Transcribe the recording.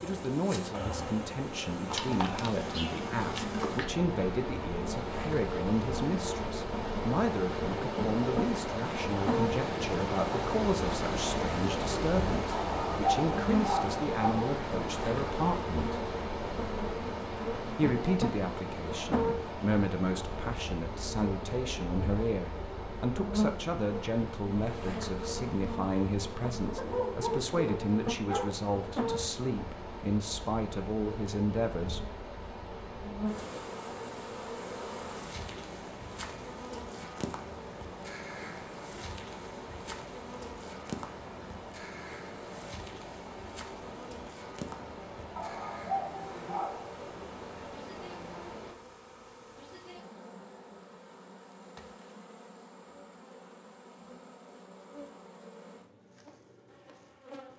It was the noise of this contention between Pallet and the ass which invaded the ears of Peregrine and his mistress. Neither of them could form the least rational conjecture about the cause of such strange disturbance, which increased as the animal approached their apartment. He repeated the application, murmured a most passionate salutation in her ear, and took such other gentle methods of signifying his presence as persuaded him that she was resolved to sleep in spite of all his endeavours.